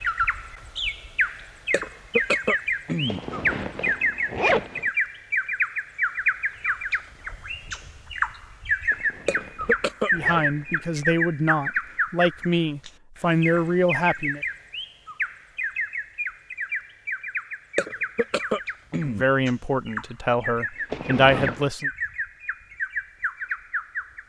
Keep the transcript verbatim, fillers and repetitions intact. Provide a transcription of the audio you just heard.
Behind because they would not, like me, find their real happiness. Very important to tell her, and I had listened.